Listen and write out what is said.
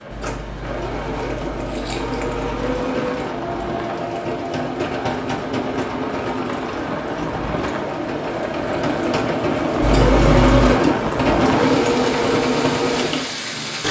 (no speech)